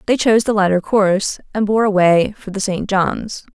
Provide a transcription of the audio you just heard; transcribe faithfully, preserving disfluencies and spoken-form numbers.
They chose the latter course and bore away for the Saint John's.